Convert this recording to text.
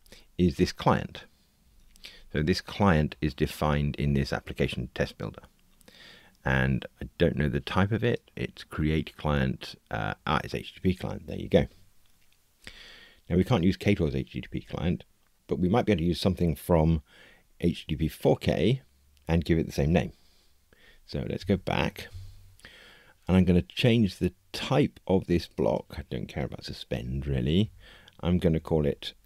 is this client. So this client is defined in this application test builder. And I don't know the type of it. It's create client. It's HTTP client. There you go. Now we can't use Ktor's HTTP client, but we might be able to use something from HTTP 4K and give it the same name. So let's go back. And I'm going to change the type of this block. I don't care about suspend really. I'm going to call it